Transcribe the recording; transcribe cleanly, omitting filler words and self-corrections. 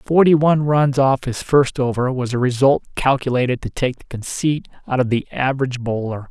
41 runs off his first over was a result calculated to take the conceit out of the average bowler.